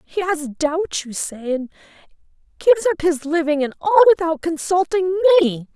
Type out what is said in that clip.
He has doubts, you say, and gives up his living and all without consulting me.